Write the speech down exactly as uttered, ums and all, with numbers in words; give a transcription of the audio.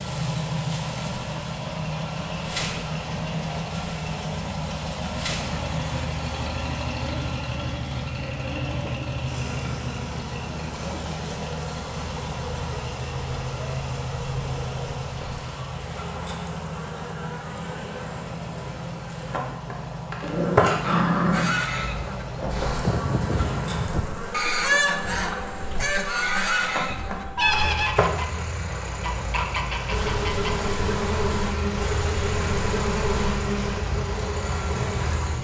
(no speech)